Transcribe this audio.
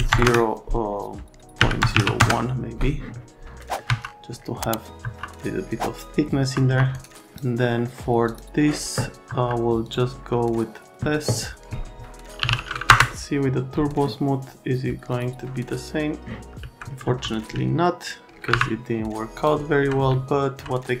0.01 maybe, just to have a little bit of thickness in there. And then for this we'll just go with less. Let's see, with the turbo smooth, is it going to be the same? Unfortunately not, because it didn't work out very well, but what I